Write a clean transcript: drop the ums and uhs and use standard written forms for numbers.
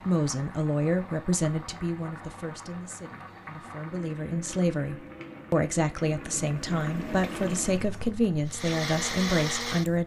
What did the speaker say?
Mosen, a lawyer represented to be one of the first in the city and a firm believer in slavery, or exactly at the same time, but for the sake of convenience they are thus embraced under a